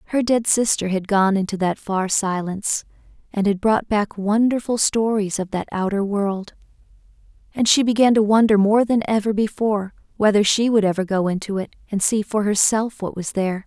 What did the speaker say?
Her dead sister had gone into that far silence and had brought back wonderful stories of that outer world. And she began to wonder more than ever before whether she would ever go into it and see for herself what was there.